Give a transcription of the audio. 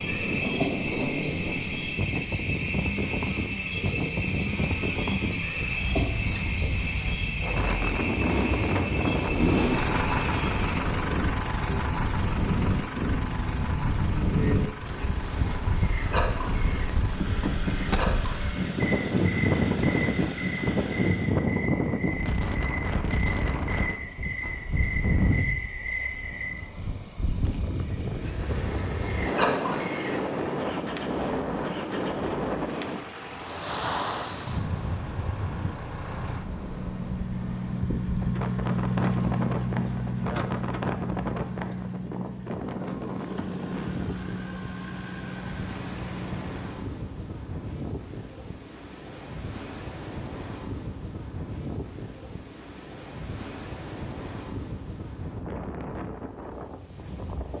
(no speech)